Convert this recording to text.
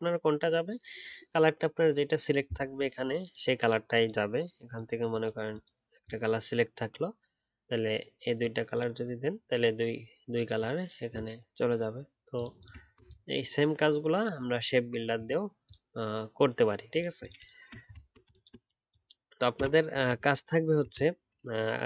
আপনার কোনটা যাবে, কালারটা আপনার যেটা সিলেক্ট থাকবে এখানে সেই কালারটাই যাবে। এখান থেকে মনে করেন একটা কালার সিলেক্ট থাকলো, তাহলে এই দুইটা কালার যদি দেন তাহলে দুই কালারে এখানে চলে যাবে। তো এই সেম কাজগুলা আমরা শেপ বিল্ডার দিয়েও করতে পারি, ঠিক আছে। তো আপনাদের কাজ থাকবে হচ্ছে